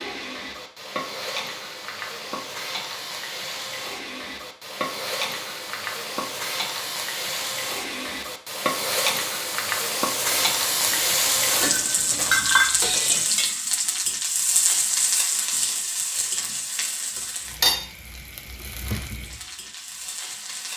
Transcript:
(no speech)